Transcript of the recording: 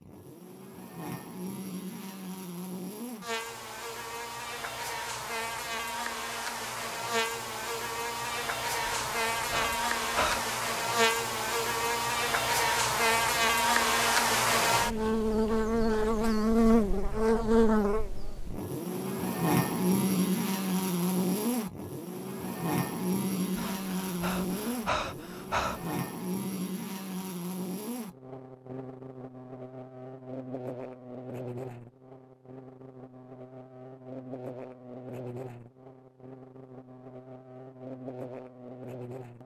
(no speech)